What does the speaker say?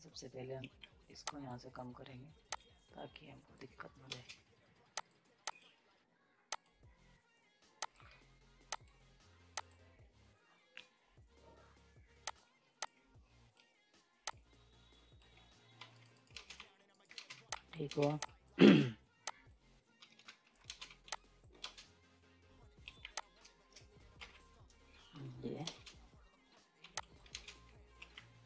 सबसे पहले हम इसको यहाँ से कम करेंगे ताकि हमको दिक्कत न रहे। ठीक हुआ। ये